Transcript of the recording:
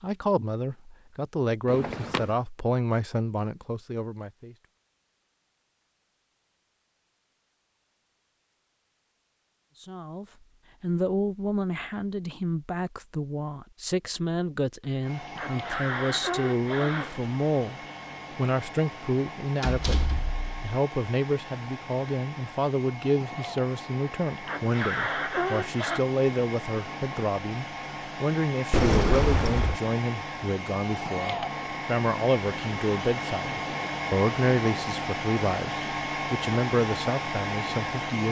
I called Mother, got the leg ropes, and set off, pulling my sunbonnet closely over my face. And the old woman handed him back the wad. 6 men got in, and there was still room for more. When our strength proved inadequate, the help of neighbors had to be called in, and Father would give his service in return. One day, while she still lay there with her head throbbing, wondering if she were really going to join him who had gone before, Farmer Oliver came to her bedside. For ordinary leases for 3 lives, which a member of the South family some 50 years